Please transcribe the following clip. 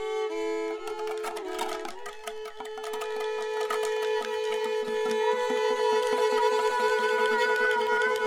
(no speech)